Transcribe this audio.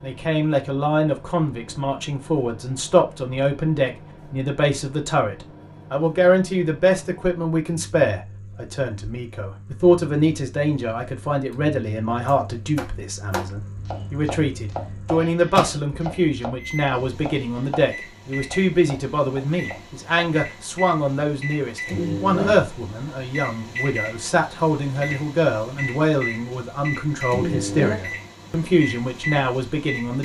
They came like a line of convicts marching forwards and stopped on the open deck near the base of the turret. "I will guarantee you the best equipment we can spare." I turned to Miko. The thought of Anita's danger, I could find it readily in my heart to dupe this Amazon. He retreated, joining the bustle and confusion which now was beginning on the deck. He was too busy to bother with me. His anger swung on those nearest him. One Earthwoman, a young widow, sat holding her little girl and wailing with uncontrolled hysteria. Confusion which now was beginning on the